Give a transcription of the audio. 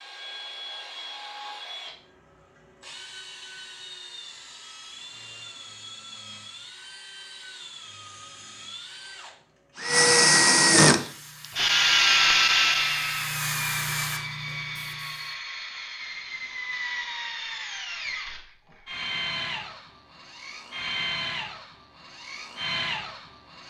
(no speech)